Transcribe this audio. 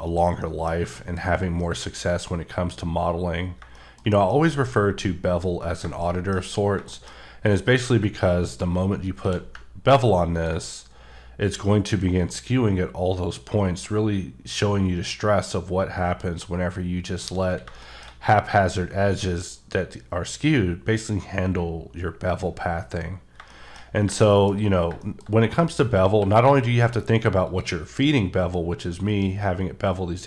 along her life and having more success when it comes to modeling. You know, I always refer to bevel as an auditor of sorts, and it's basically because the moment you put bevel on this, it's going to begin skewing at all those points, really showing you the stress of what happens whenever you just let haphazard edges that are skewed basically handle your bevel pathing. And so, you know, when it comes to bevel, not only do you have to think about what you're feeding bevel, which is me having it bevel these